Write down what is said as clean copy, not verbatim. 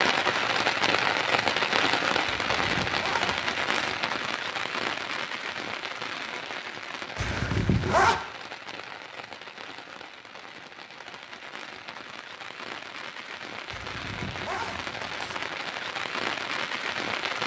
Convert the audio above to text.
(no speech)